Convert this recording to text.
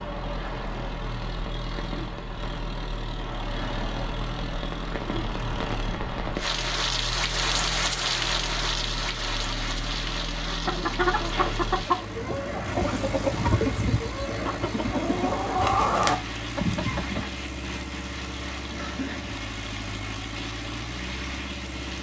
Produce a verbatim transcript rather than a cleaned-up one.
(no speech)